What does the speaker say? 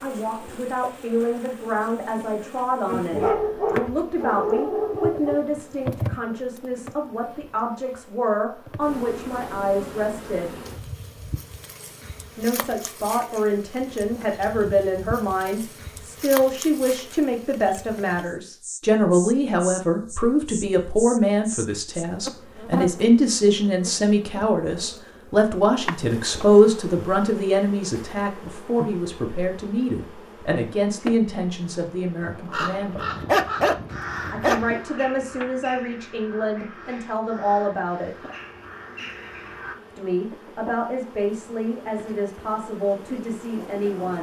I walked without feeling the ground as I trod on it. I looked about me with no distinct consciousness of what the objects were on which my eyes rested. No such thought or intention had ever been in her mind. Still, she wished to make the best of matters. General Lee, however, proved to be a poor man for this task, and his indecision and semi-cowardice left Washington exposed to the brunt of the enemy's attack before he was prepared to meet it, and against the intentions of the American commander. I can write to them as soon as I reach England and tell them all about it. About as basely as it is possible to deceive anyone.